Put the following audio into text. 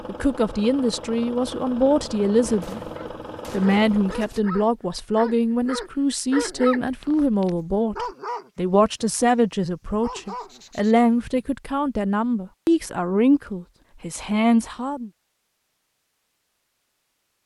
the cook of the Industry, was on board the Elizabeth. The man whom Captain Blogg was flogging when his crew seized him and threw him overboard. They watched the savages approaching. At length they could count their number. His cheeks are wrinkled, his hands hardened.